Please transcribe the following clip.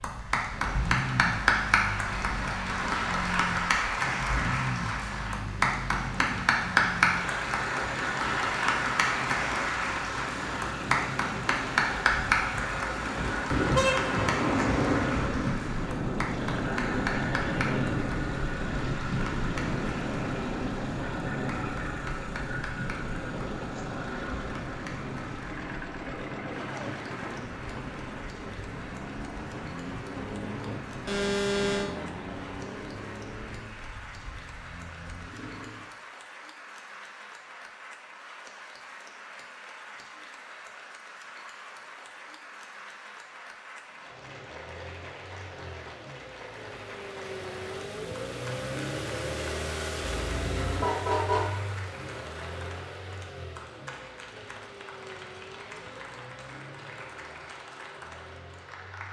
(no speech)